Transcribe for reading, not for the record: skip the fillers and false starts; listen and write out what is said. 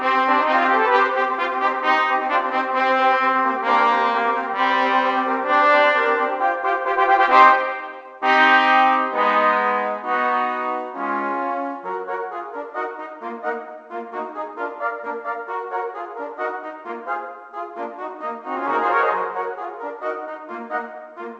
(no speech)